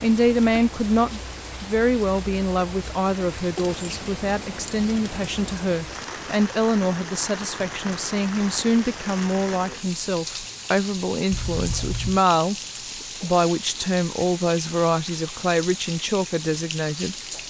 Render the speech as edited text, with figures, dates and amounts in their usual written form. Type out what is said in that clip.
Indeed, a man could not very well be in love with either of her daughters without extending the passion to her, and Eleanor had the satisfaction of seeing him soon become more like himself. The favourable influence which male, by which term all those varieties of clay rich in chalk are designated,